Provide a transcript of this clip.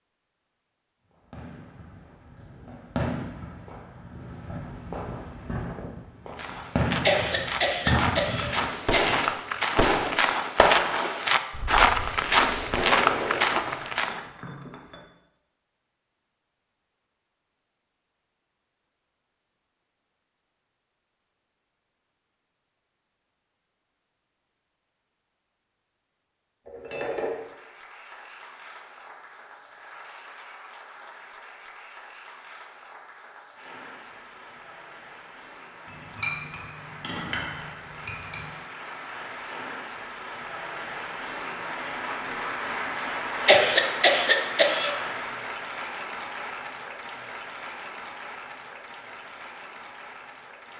(no speech)